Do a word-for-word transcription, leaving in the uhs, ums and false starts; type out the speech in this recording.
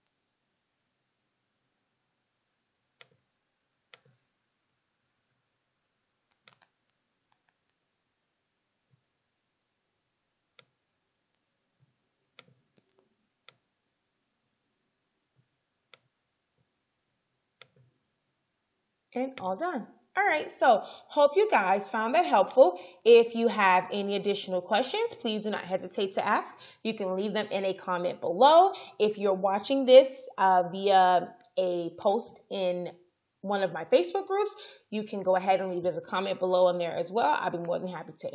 And all done. All right, so hope you guys found that helpful. If you have any additional questions, please do not hesitate to ask. You can leave them in a comment below. If you're watching this uh, via a post in one of my Facebook groups, you can go ahead and leave us a comment below in there as well. I'll be more than happy to